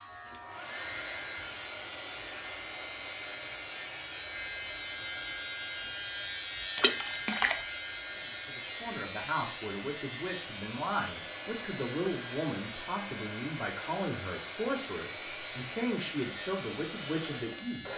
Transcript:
Corner of the house where the wicked witch had been lying. What could the little woman possibly mean by calling her a sorceress and saying she had killed the wicked witch of the East?